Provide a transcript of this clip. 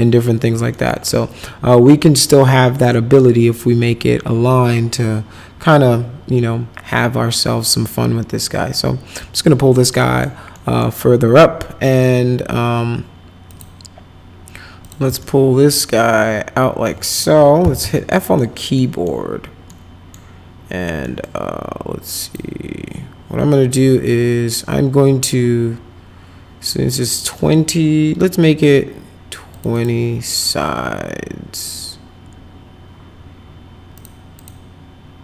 and different things like that. So we can still have that ability if we make it aligned to kind of, you know, have ourselves some fun with this guy. So I'm just going to pull this guy further up, and let's pull this guy out like so. Let's hit F on the keyboard, and let's see. What I'm going to do is I'm going to, since it's 20, let's make it 20 sides.